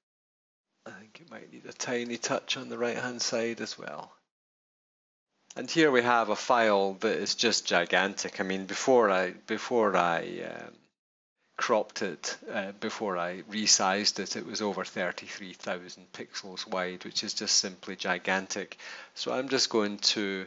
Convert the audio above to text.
I think it might need a tiny touch on the right hand side as well. And here we have a file that is just gigantic. I mean, before I cropped it, before I resized it, it was over 33,000 pixels wide, which is just simply gigantic. So I'm just going to